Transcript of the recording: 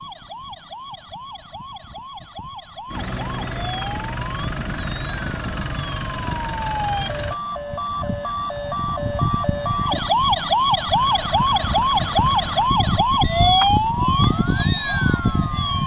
(no speech)